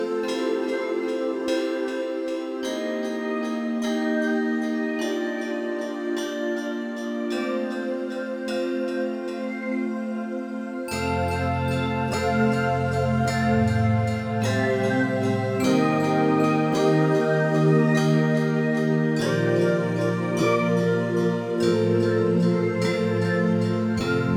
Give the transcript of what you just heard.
(no speech)